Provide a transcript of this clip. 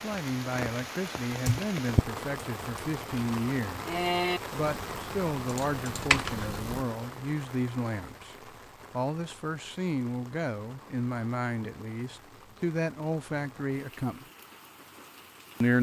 Lighting by electricity had then been perfected for 15 years, but still the larger portion of the world used these lamps. All this first scene will go, in my mind at least, to that olfactory accompaniment.